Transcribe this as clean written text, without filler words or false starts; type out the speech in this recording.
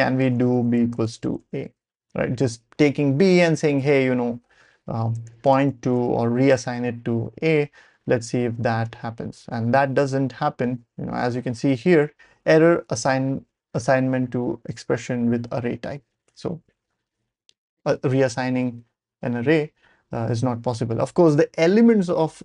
can we do b equals to a, right? Just taking b and saying, hey, point to or reassign it to a. Let's see if that happens. And that doesn't happen. As you can see here, error assignment to expression with array type. So reassigning an array is not possible. Of course, the elements of